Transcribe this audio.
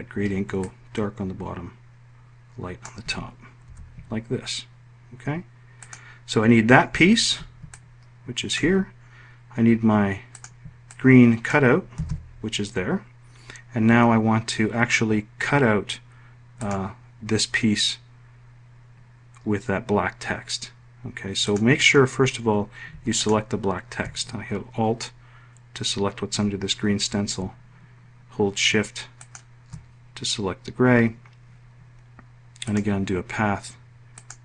Let gradient go dark on the bottom, light on the top, like this. Okay? So I need that piece, which is here. I need my green cutout, which is there. And now I want to actually cut out this piece with that black text. Okay, so make sure first of all you select the black text. I hit Alt to select what's under this green stencil. Hold Shift to select the gray. And again do a path